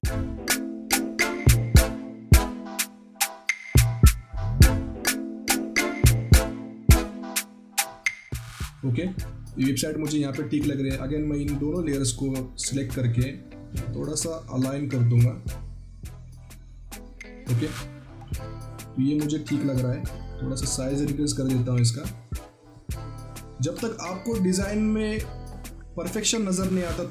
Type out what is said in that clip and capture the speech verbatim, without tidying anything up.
Okay, ये website मुझे यहाँ पे ठीक लग रही है। अगेन मैं इन दोनों लेयर्स को सिलेक्ट करके थोड़ा सा अलाइन कर दूंगा। ओके, तो ये मुझे ठीक लग रहा है। थोड़ा सा साइज इंक्रीज कर देता हूँ इसका। जब तक आपको डिज़ाइन में परफेक्शन नज़र नहीं आता